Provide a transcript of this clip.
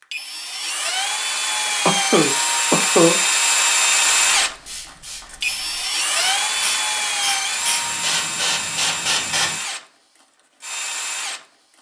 (no speech)